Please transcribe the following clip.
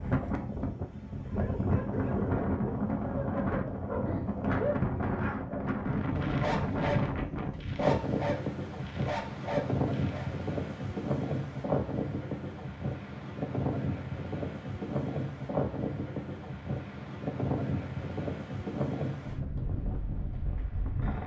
(no speech)